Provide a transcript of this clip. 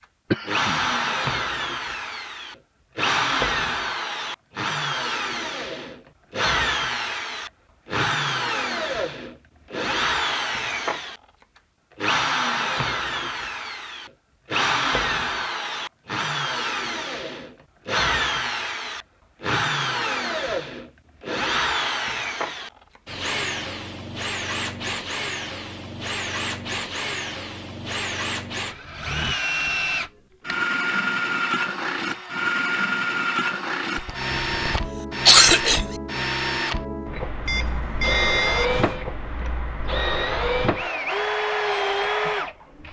(no speech)